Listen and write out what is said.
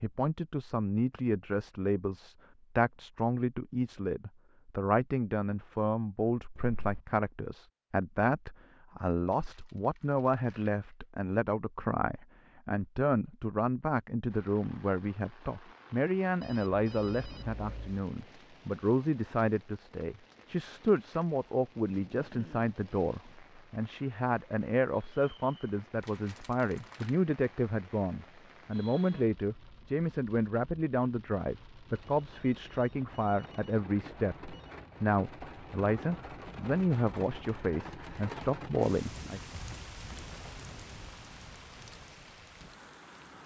He pointed to some neatly addressed labels tacked strongly to each lid, the writing done in firm, bold print-like characters. At that, I lost what nerve I had left and let out a cry, and turned to run back into the room where we had talked. Marianne and Eliza left that afternoon, but Rosie decided to stay. She stood somewhat awkwardly just inside the door, and she had an air of self-confidence that was inspiring. The new detective had gone, and a moment later, Jamieson went rapidly down the drive, the cob's feet striking fire at every step. "Now, Eliza, when you have washed your face and stopped bawling,